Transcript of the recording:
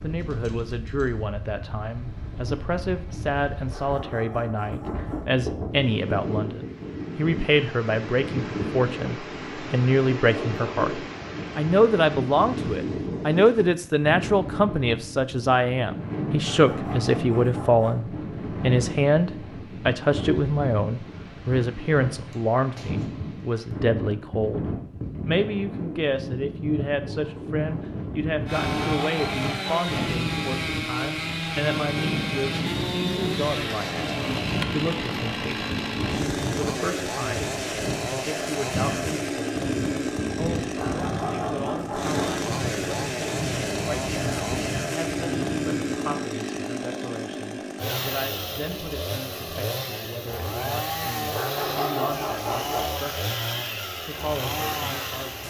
The neighborhood was a dreary one at that time, as oppressive, sad, and solitary by night as any about London. He repaid her by breaking her fortune and nearly breaking her heart. I know that I belong to it. I know that it's the natural company of such as I am. He shook as if he would have fallen. In his hand, I touched it with my own, for his appearance alarmed me, was deadly cold. Maybe you can guess that if you'd had such a friend, you'd have gotten your way of being fond of me for some time, and that my need was easily daughter-like. He looked at me patiently. For the first time, as if he would doubt me. Then put it into perspective whether it was to follow her.